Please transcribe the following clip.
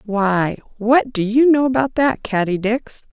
Why, what do you know about that, Caddy Dix?